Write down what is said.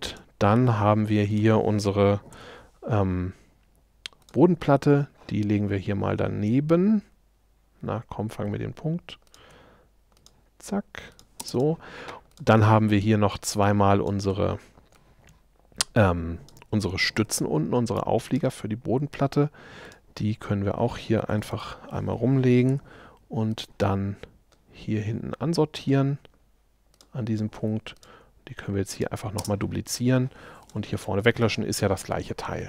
dann haben wir hier unsere Bodenplatte. Die legen wir hier mal daneben. Na komm, fangen wir den Punkt. Zack. So. Dann haben wir hier noch zweimal unsere Stützen unten, unsere Auflieger für die Bodenplatte. Die können wir auch hier einfach einmal rumlegen und dann hier hinten ansortieren an diesem Punkt. Die können wir jetzt hier einfach nochmal duplizieren und hier vorne weglöschen, ist ja das gleiche Teil.